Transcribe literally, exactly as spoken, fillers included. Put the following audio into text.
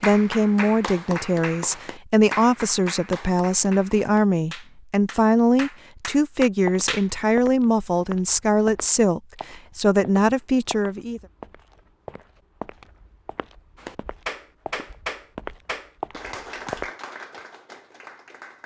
Then came more dignitaries, and the officers of the palace and of the army, and finally two figures entirely muffled in scarlet silk, so that not a feature of either.